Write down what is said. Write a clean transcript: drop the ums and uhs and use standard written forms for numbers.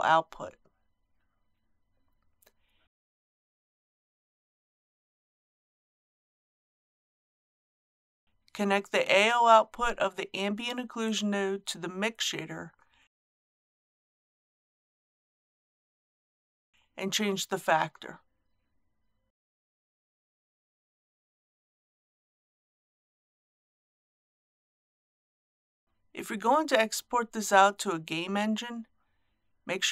output. Connect the AO output of the ambient occlusion node to the mix shader and change the factor. If you're going to export this out to a game engine, make sure